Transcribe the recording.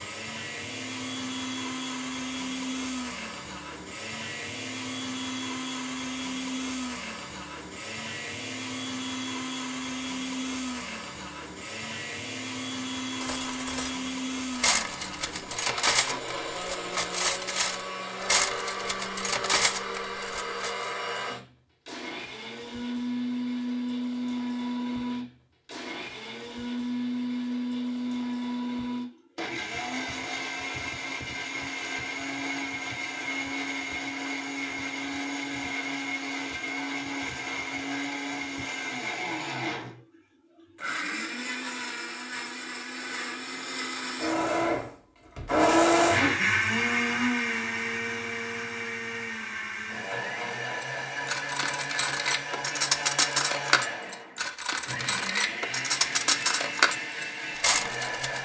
(no speech)